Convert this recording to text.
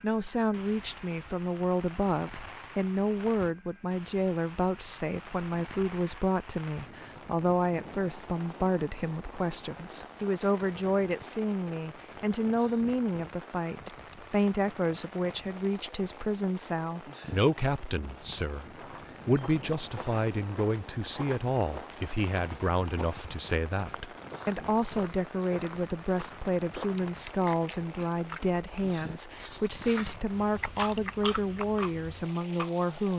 No sound reached me from the world above, and no word would my jailer vouchsafe when my food was brought to me, although I at first bombarded him with questions. He was overjoyed at seeing me, and to know the meaning of the fight, faint echoes of which had reached his prison cell. "No captain, sir, would be justified in going to sea at all if he had ground enough to say that." And also decorated with a breastplate of human skulls and dried dead hands, which seemed to mark all the greater warriors among the Warhoons.